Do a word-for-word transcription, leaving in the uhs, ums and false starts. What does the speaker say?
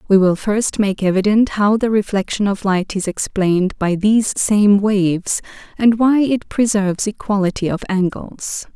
We will first make evident how the reflection of light is explained by these same waves and why it preserves equality of angles.